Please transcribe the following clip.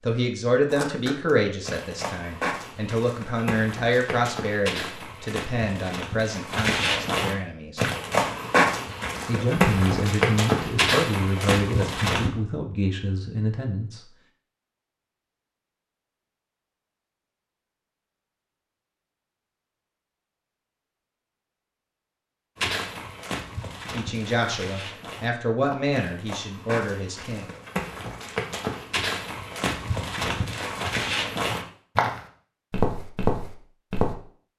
though he exhorted them to be courageous at this time, and to look upon their entire prosperity, to depend on the present confidence of their enemies. A Japanese entertainment is hardly regarded as complete without geishas in attendance. Teaching Joshua after what manner he should order his king.